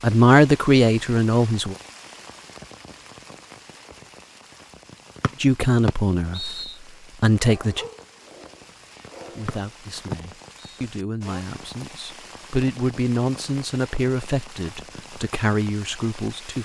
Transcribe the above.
Admire the Creator and all His work you can upon earth, and take the without dismay. You do in my absence, but it would be nonsense and appear affected to carry your scruples too